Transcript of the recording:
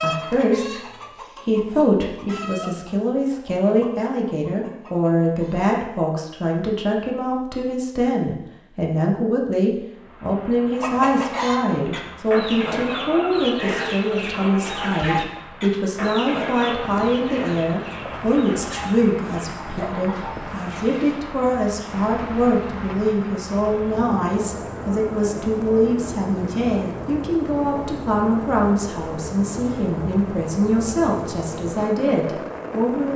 At first, he thought it was a skillery-scalery alligator or the bad fox trying to drag him off to his den, and Uncle Wiggily, opening his eyes wide, thought he took hold of the string of Tommie's kite, which was now quite high in the air. "Oh, it's true," gasped Peter, as if it were as hard work to believe his own eyes as it was to believe Sammie Jay. "You can go up to Farmer Brown's house and see him in person yourself, just as I did, over